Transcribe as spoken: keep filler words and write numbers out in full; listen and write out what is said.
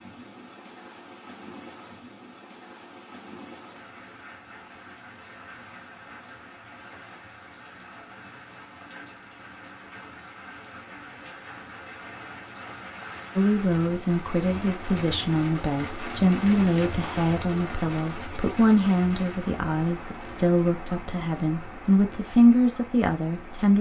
Billy rose and quitted his position on the bed, gently laid the head on the pillow, put one hand over the eyes that still looked up to heaven, and with the fingers of the other tenderly